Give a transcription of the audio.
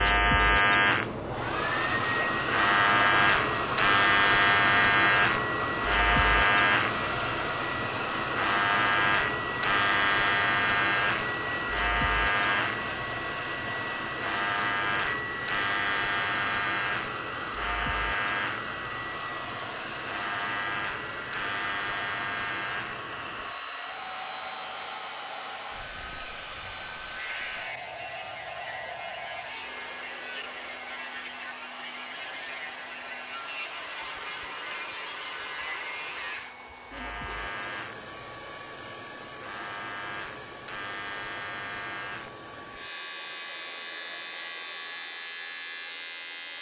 (no speech)